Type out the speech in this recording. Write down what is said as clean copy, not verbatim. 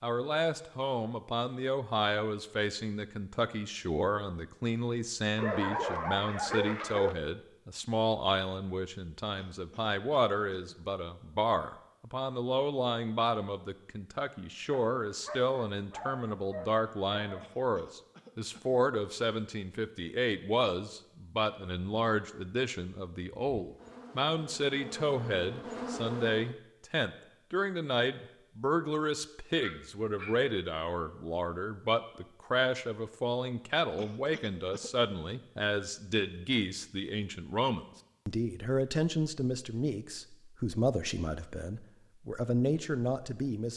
Our last home upon the Ohio is facing the Kentucky shore on the cleanly sand beach of Mound City Towhead, a small island which in times of high water is but a bar. Upon the low-lying bottom of the Kentucky shore is still an interminable dark line of forest. This fort of 1758 was but an enlarged edition of the old. Mound City Towhead, Sunday 10th. During the night, burglarious pigs would have raided our larder, but the crash of a falling kettle wakened us suddenly, as did geese the ancient Romans. Indeed, her attentions to Mr. Meeks, whose mother she might have been, were of a nature not to be